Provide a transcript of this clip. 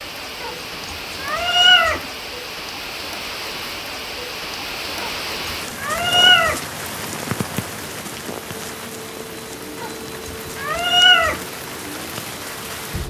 (no speech)